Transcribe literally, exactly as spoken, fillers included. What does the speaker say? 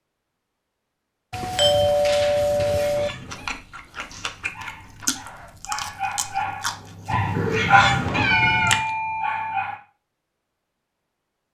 (no speech)